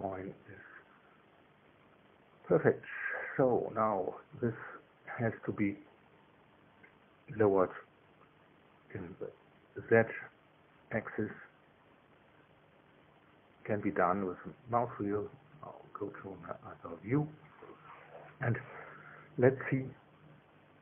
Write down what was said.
point is perfect. So now this has to be lowered in the Z-axis. Can be done with a mouse wheel. I'll go to another view and let's see